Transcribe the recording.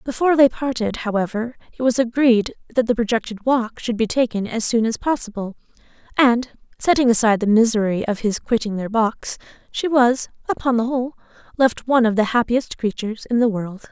Before they parted, however, it was agreed that the projected walk should be taken as soon as possible, and, setting aside the misery of his quitting their box, she was, upon the whole, left one of the happiest creatures in the world.